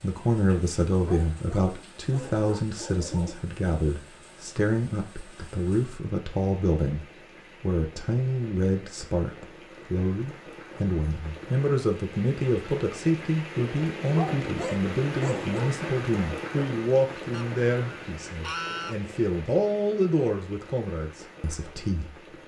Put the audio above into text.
In the corner of the Sadovia, about 2,000 citizens had gathered, staring up at the roof of a tall building, where a tiny red spark glowed and waned. Members of the Committee of Public Safety will be on duty in the building of the municipal doom. We walked in there, he said, and filled all the doors with comrades. As of tea.